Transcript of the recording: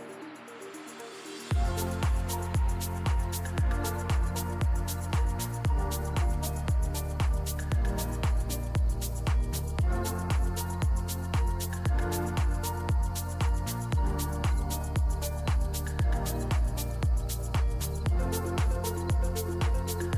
(no speech)